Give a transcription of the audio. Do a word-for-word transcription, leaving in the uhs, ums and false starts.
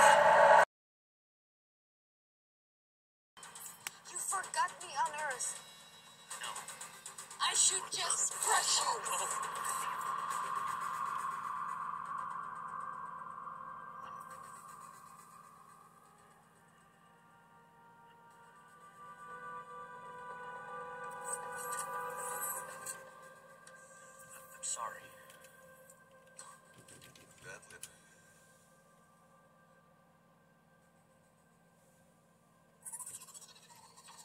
You forgot me on Earth. No. I should just crush you. I'm sorry. Deadlift.